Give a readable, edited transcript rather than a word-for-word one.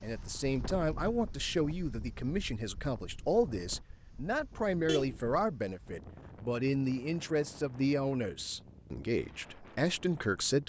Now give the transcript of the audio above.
And at the same time, I want to show you that the Commission has accomplished all this not primarily for our benefit, but in the interests of the owners. Engaged, Ashton-Kirk said